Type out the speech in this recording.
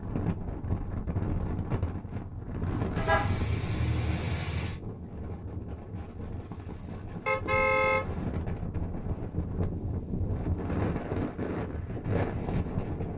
(no speech)